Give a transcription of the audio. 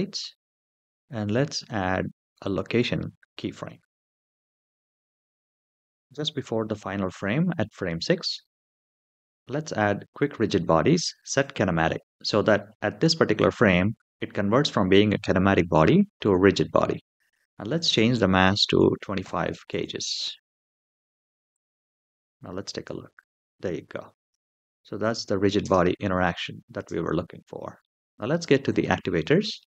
and let's add a location keyframe. Just before the final frame at frame 6, let's add quick rigid bodies set kinematic so that at this particular frame, it converts from being a kinematic body to a rigid body. And let's change the mass to 25 kgs. Now let's take a look. There you go. So that's the rigid body interaction that we were looking for. Now let's get to the activators.